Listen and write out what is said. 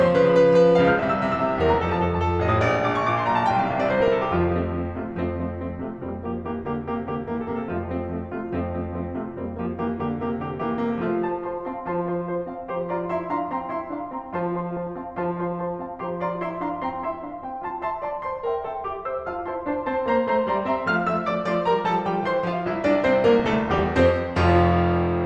(no speech)